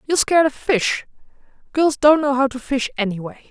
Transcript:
You'll scare the fish. Girls don't know how to fish anyway.